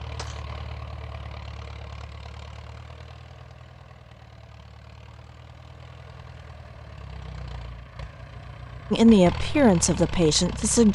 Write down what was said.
In the appearance of the patient, the